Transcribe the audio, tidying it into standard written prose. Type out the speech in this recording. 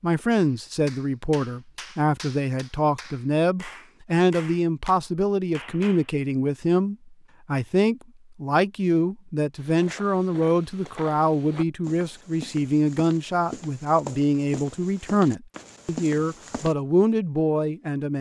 "My friends," said the reporter, after they had talked of Neb and of the impossibility of communicating with him, "I think, like you, that to venture on the road to the corral would be to risk receiving a gunshot without being able to return it. Here but a wounded boy and a man.